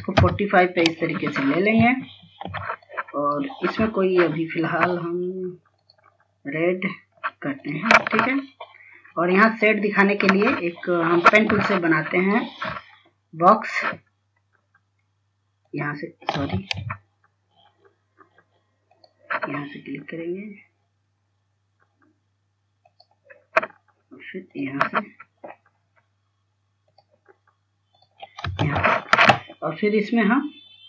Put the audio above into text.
को 45 पे इस तरीके से ले लेंगे और इसमें कोई अभी फ़िलहाल हम रेड करते हैं, ठीक है। और यहाँ सेट दिखाने के लिए एक हम पेन टूल से बनाते हैं बॉक्स, यहाँ से यहाँ से क्लिक करेंगे और फिर यहाँ से और फिर इसमें हम